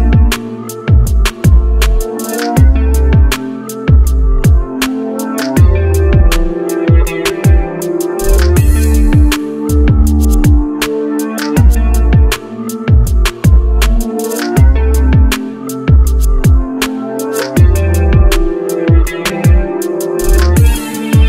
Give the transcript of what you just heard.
(no speech)